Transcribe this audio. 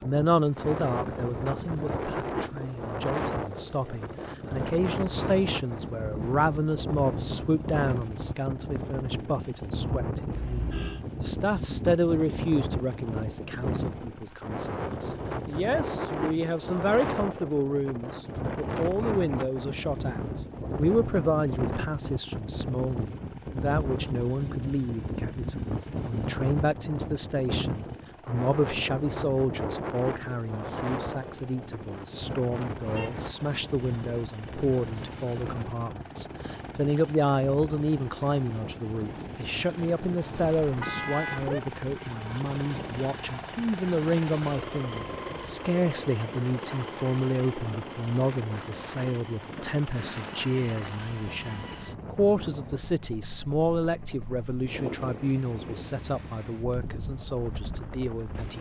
and then on until dark there was nothing but the packed train, jolting and stopping, and occasional stations where a ravenous mob swooped down on the scantily furnished buffet and swept it clean. The staff steadily refused to recognise the Council of People's Commissaries. "Yes, we have some very comfortable rooms, but all the windows are shot out." We were provided with passes from Smolny, without which no one could leave the capital. When the train backed into the station, a mob of shabby soldiers, all carrying huge sacks of eatables, stormed the doors, smashed the windows and poured into all the compartments, filling up the aisles and even climbing onto the roof. They shut me up in the cellar and swiped my overcoat, my money, watch and even the ring on my finger. Scarcely had the meeting formally opened before Noggin was assailed with a tempest of jeers and angry shouts. In quarters of the city, small elective revolutionary tribunals were set up by the workers and soldiers to deal with petty